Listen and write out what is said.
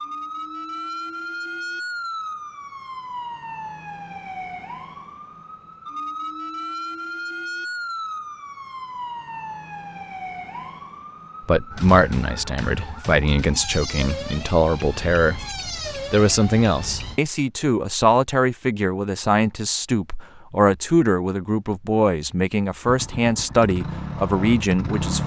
"But Martin," I stammered, fighting against choking, intolerable terror. There was something else. I see, too, a solitary figure with a scientist's stoop, or a tutor with a group of boys making a first-hand study of a region which is